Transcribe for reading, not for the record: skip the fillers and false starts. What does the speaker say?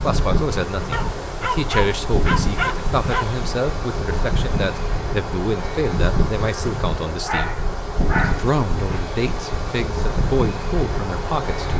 Passepartout said nothing. He cherished hope in secret, comforting himself with the reflection that if the wind failed them, they might still count on the steam. It droned over the dates and figs that the boys pulled from their pockets to